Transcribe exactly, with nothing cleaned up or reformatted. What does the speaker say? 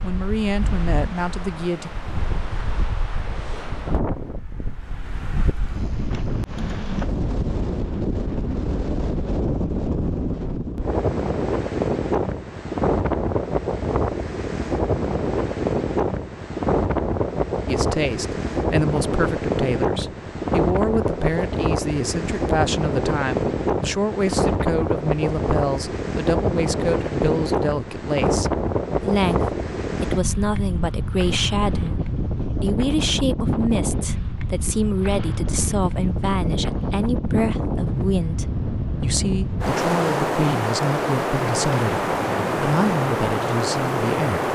when Marie Antoinette mounted the guillotine. His taste, and the most perfect of tailors. He wore with apparent ease the eccentric fashion of the time, the short-waisted coat of many lapels, the double waistcoat and billows of delicate lace. Length. It was nothing but a grey shadow, a weary shape of mist that seemed ready to dissolve and vanish at any breath of wind. You see, the trial of the Queen has not yet been decided, but I know that it is in the air.